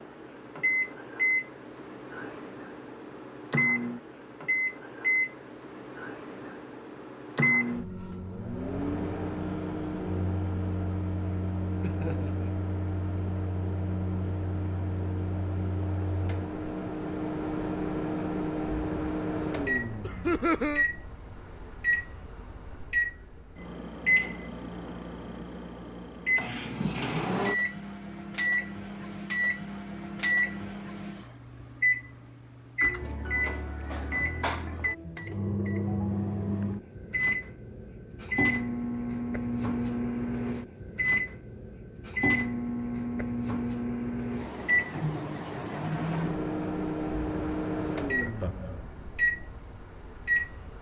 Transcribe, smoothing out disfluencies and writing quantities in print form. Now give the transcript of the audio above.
(no speech)